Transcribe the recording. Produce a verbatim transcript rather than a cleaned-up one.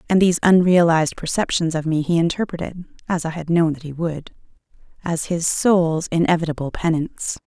And these unrealized perceptions of me he interpreted, as I had known that he would, as his soul's inevitable penance.